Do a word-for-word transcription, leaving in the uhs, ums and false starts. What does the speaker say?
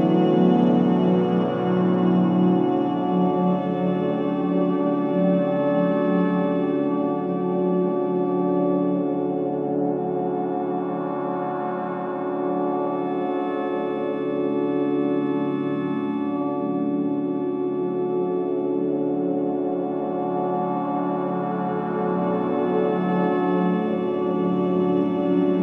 (no speech)